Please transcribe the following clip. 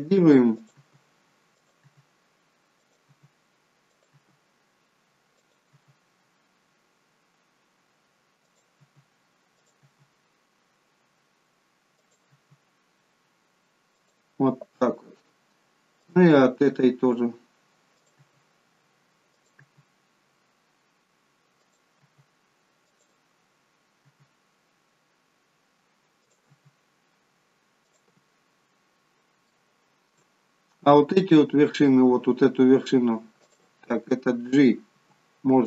Кодируем вот так вот. Ну и от этой тоже. А вот эти вот вершины, вот эту вершину, так, это G, можно